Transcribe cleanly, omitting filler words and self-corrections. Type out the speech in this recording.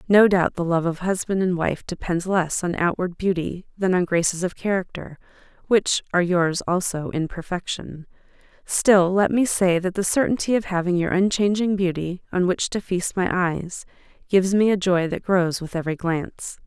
No doubt the love of husband and wife depends less on outward beauty than on graces of character, which are yours also in perfection. Still, let me say that the certainty of having your unchanging beauty, on which to feast my eyes, gives me a joy that grows with every glance.